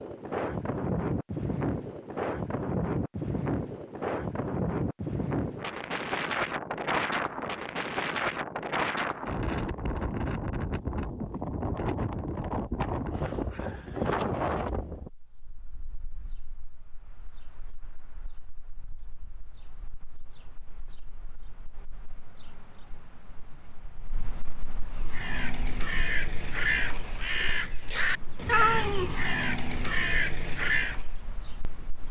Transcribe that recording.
Hi.